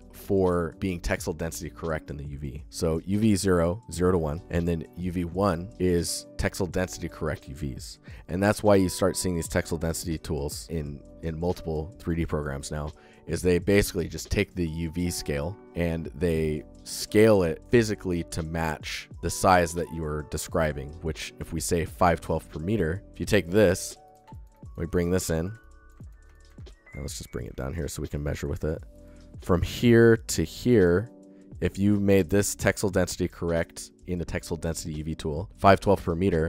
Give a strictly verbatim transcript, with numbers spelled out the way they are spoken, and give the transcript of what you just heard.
for being textile density correct in the U V. So U V zero, zero to one, and then U V one is textile density correct U Vs. And that's why you start seeing these textile density tools in, in multiple three D programs now, is they basically just take the U V scale and they scale it physically to match the size that you're describing, which if we say five twelve per meter, if you take this, we bring this in, now let's just bring it down here so we can measure with it. From here to here, if you made this textile density correct in the textile density U V tool, five twelve per meter,